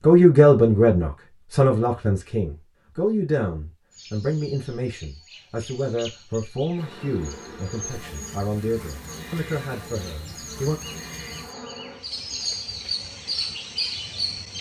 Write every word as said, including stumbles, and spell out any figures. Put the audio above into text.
Go you Gelban Grednock, son of Lochlan's king, go you down, and bring me information as to whether her former hue and complexion are on Deirdre. Fiannacher had for her. He wants